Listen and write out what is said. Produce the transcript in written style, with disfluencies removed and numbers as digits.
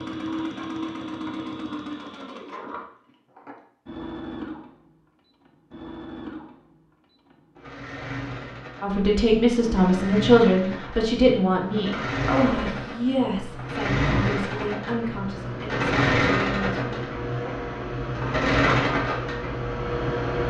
Offered to take Mrs. Thomas and the children, but she didn't want me. Oh, yes, said Mary, gracefully, unconscious of innocence.